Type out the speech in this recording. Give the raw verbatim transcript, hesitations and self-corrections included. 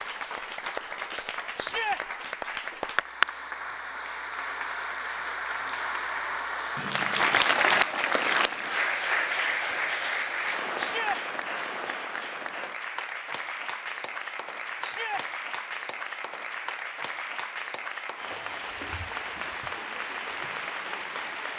Shit! Shit! Shit!